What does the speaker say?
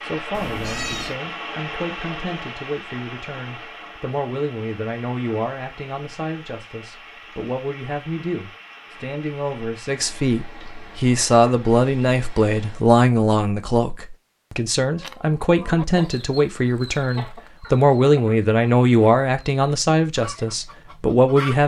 So far, Lord, good soul, I am quite contented to wait for your return, the more willingly that I know you are acting on the side of justice. But what would you have me do? Standing over 6 feet, he saw the bloody knife blade lying along the cloak. Concerned, I am quite contented to wait for your return, the more willingly that I know you are acting on the side of justice. But what would you have